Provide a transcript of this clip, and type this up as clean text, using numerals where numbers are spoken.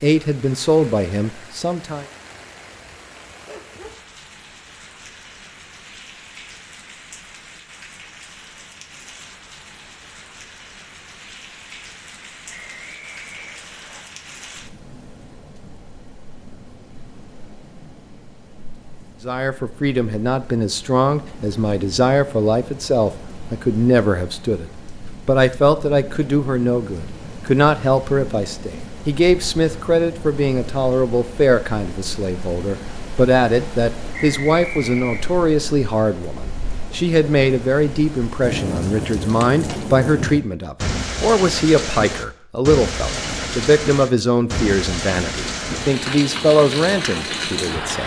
8 had been sold by him sometime. Desire for freedom had not been as strong as my desire for life itself. I could never have stood it. But I felt that I could do her no good, could not help her if I stayed. He gave Smith credit for being a tolerable, fair kind of a slaveholder, but added that his wife was a notoriously hard woman. She had made a very deep impression on Richard's mind by her treatment of him. Or was he a piker, a little fellow, the victim of his own fears and vanities? You think to these fellows ranting, Peter would say.